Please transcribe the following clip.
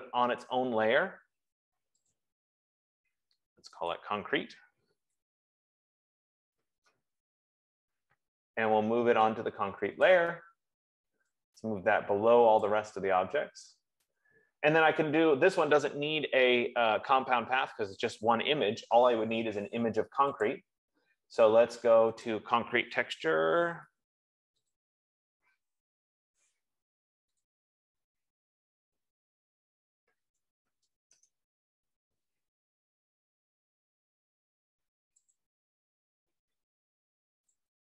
on its own layer. Let's call it concrete. And we'll move it onto the concrete layer. Let's move that below all the rest of the objects. And then I can do, this one doesn't need a compound path because it's just one image. All I would need is an image of concrete. So let's go to concrete texture.